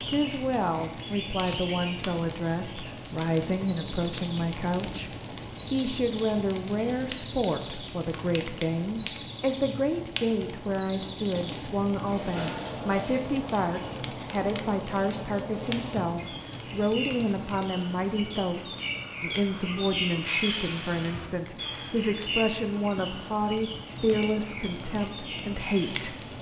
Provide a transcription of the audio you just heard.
"'Tis well," replied the one so addressed, rising and approaching my couch. "He should render rare sport for the great games." As the great gate where I stood swung open, my 50 Tharts, headed by Tars Tarkas himself, rode in upon them mighty though. The insubordinate chieftain, for an instant, his expression one of haughty, fearless contempt and hate.